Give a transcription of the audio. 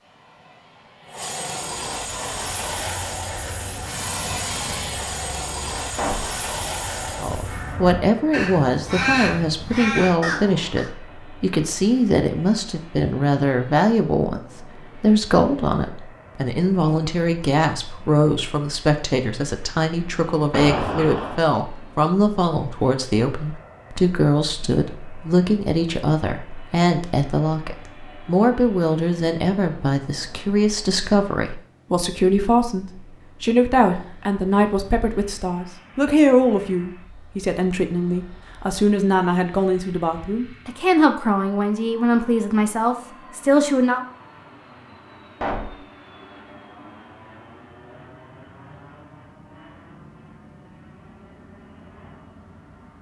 Whatever it was, the fire has pretty well finished it. You can see that it must have been rather valuable once. There's gold on it. An involuntary gasp rose from the spectators as a tiny trickle of egg fluid fell from the funnel towards the opening. Two girls stood, looking at each other and at the locket, more bewildered than ever by this curious discovery. Was securely fastened. She looked out, and the night was peppered with stars. "Look here, all of you," he said entreatingly, as soon as Nana had gone into the bathroom. "I can't help crying, Wendy, when I'm pleased with myself. Still, she would not..."